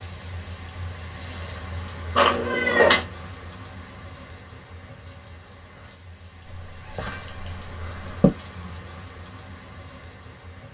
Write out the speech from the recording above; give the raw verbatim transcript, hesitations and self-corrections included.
(no speech)